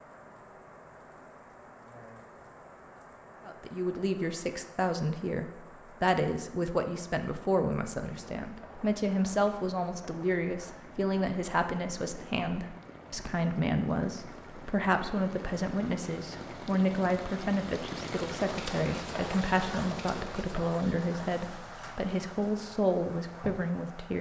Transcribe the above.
I doubt that you would leave your 6,000 here. That is, with what you spent before, we must understand. Mitya himself was almost delirious, feeling that his happiness was at hand. This kind man was. Perhaps one of the peasant witnesses, or Nikolai Parfenovitch's little secretary, had compassionately thought to put a pillow under his head, but his whole soul was quivering with tears.